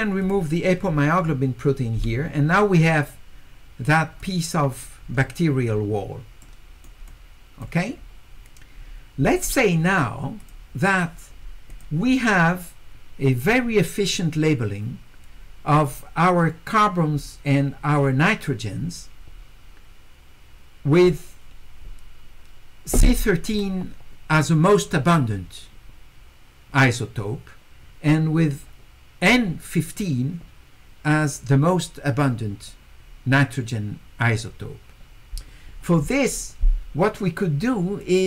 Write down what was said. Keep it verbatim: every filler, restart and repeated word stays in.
and remove the apomyoglobin protein here, and now we have that piece of bacterial wall. Okay? Let's say now that we have a very efficient labeling of our carbons and our nitrogens with C thirteen as the most abundant isotope and with N fifteen as the most abundant nitrogen isotope. For this, what we could do is